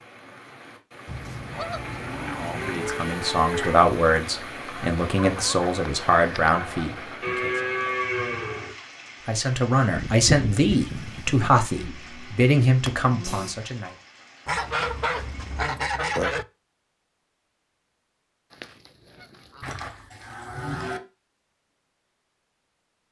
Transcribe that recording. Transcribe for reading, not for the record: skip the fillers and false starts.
All reads humming songs without words, and looking at the soles of his hard, brown feet. I sent a runner, I sent thee to Hathi, bidding him to come upon such a night.